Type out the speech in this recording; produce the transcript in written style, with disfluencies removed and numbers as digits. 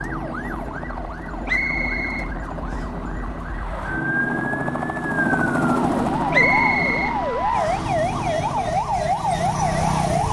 (no speech)